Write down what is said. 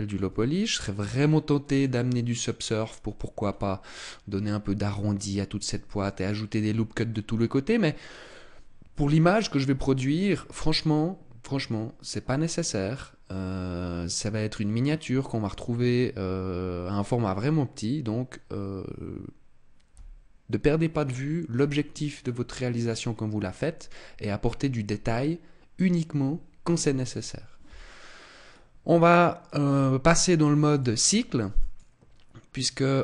du low polish. Je serais vraiment tenté d'amener du subsurf pour pourquoi pas donner un peu d'arrondi à toute cette pointe et ajouter des loop cuts de tous les côtés, mais pour l'image que je vais produire, franchement, c'est pas nécessaire. Ça va être une miniature qu'on va retrouver à un format vraiment petit, donc ne perdez pas de vue l'objectif de votre réalisation quand vous la faites et apportez du détail uniquement quand c'est nécessaire. On va passer dans le mode cycle, puisque